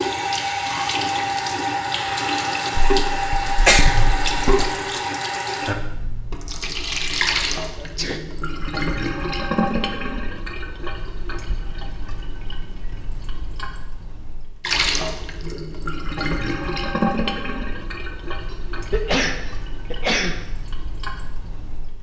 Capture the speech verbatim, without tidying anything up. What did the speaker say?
(no speech)